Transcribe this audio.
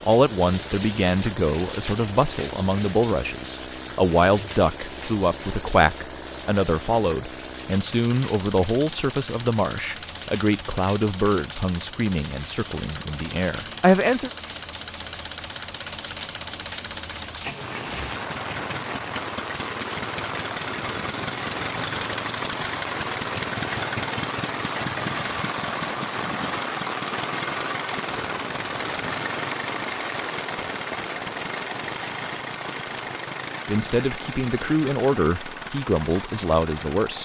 All at once there began to go a sort of bustle among the bulrushes. A wild duck flew up with a quack, another followed, and soon over the whole surface of the marsh a great cloud of birds hung screaming and circling in the air. I have answered. Instead of keeping the crew in order, he grumbled as loud as the worst.